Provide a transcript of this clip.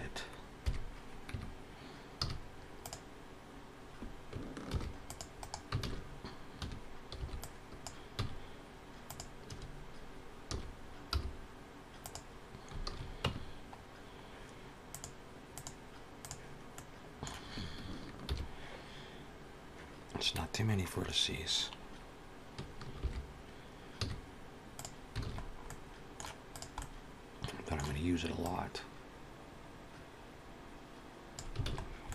It's not too many vertices. But I'm going to use it a lot.